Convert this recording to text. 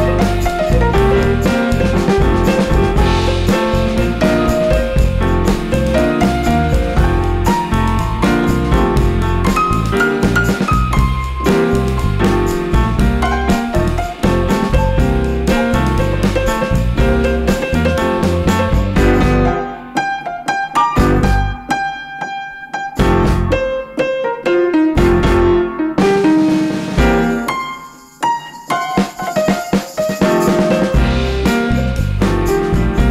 (no speech)